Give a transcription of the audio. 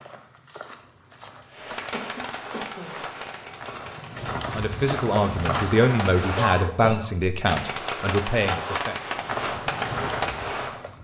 And a physical argument was the only mode he had of balancing the account and repaying its effects.